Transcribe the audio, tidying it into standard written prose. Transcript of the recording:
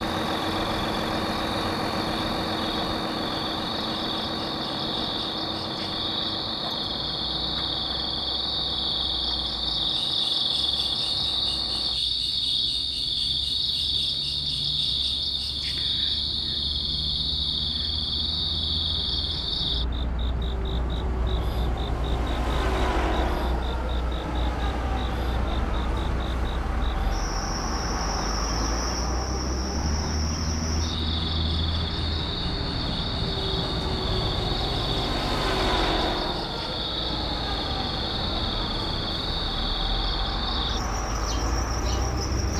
(no speech)